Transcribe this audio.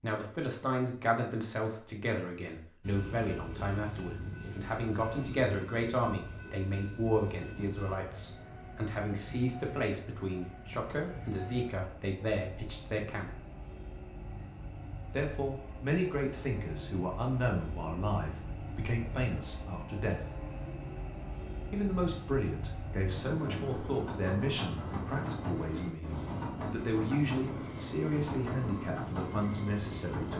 Now the Philistines gathered themselves together again no very long time afterward, and having gotten together a great army, they made war against the Israelites. And having seized the place between Shochoh and Azekah, they there pitched their camp. Therefore, many great thinkers who were unknown while alive became famous after death. Even the most brilliant gave so much more thought to their mission and practical ways and means that they were usually seriously handicapped for the funds necessary to